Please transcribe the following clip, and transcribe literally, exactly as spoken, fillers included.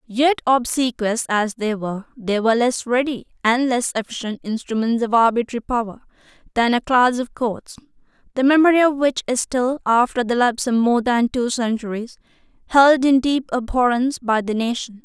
Yet obsequious as they were, they were less ready and less efficient instruments of arbitrary power than a class of courts, the memory of which is still, after the lapse of more than two centuries, held in deep abhorrence by the nation.